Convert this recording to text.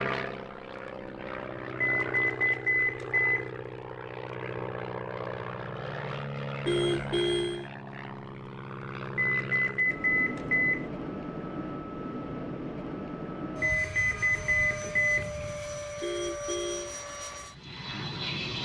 (no speech)